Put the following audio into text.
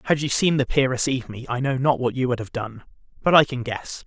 Had you seen the peer receive me, I know not what you would have done, but I can guess.